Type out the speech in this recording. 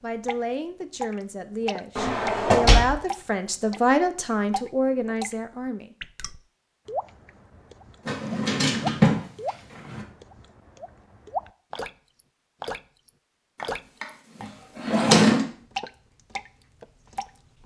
By delaying the Germans at Liège, they allowed the French the vital time to organize their army.